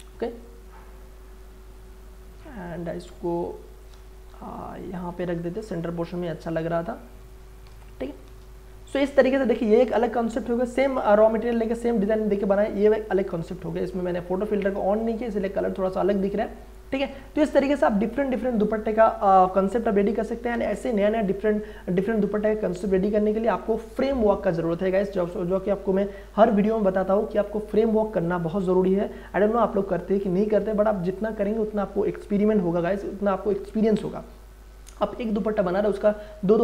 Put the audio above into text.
Okay, and इसको यहाँ पे रख देते, सेंटर पोर्शन में अच्छा लग रहा था, ठीक है। सो इस तरीके से देखिए ये एक अलग कॉन्सेप्ट हो गया, सेम रॉ मटेरियल लेके सेम डिजाइन देके बनाया, ये एक अलग कॉन्सेप्ट हो गया। इसमें मैंने फोटो फिल्टर को ऑन नहीं किया इसलिए कलर थोड़ा सा अलग दिख रहा है, ठीक है। तो इस तरीके से आप डिफरेंट दुपट्टे का कंसेप्ट आप रेडी कर सकते हैं। ऐसे नया डिफरेंट दुपट्टे का कंसेप्ट रेडी करने के लिए आपको फ्रेम वर्क का जरूरत है गाइस, जो कि आपको मैं हर वीडियो में बताता हूँ कि आपको फ्रेम वर्क करना बहुत जरूरी है। आई डोंट नो आप लोग करते हैं कि नहीं करते, बट आप जितना करेंगे उतना आपको एक्सपेरिमेंट होगा गाइस, उतना आपको एक्सपीरियंस होगा। आप एक दुपट्टा बना रहे हो उसका 2